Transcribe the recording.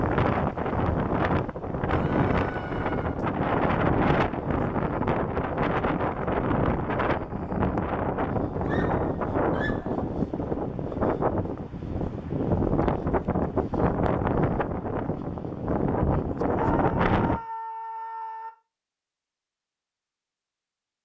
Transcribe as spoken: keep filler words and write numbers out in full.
(no speech)